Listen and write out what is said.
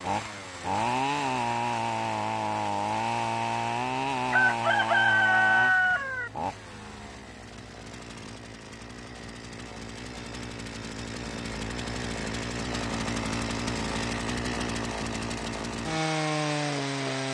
(no speech)